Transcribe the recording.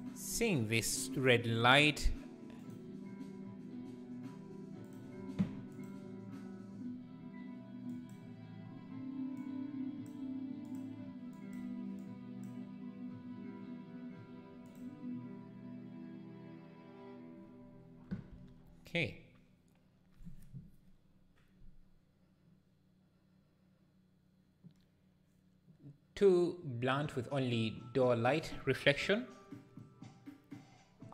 Seeing this red light, okay. To blunt with only door light reflection,